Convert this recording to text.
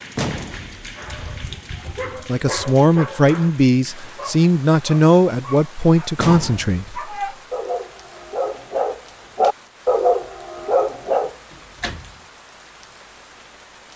like a swarm of frightened bees, seemed not to know at what point to concentrate.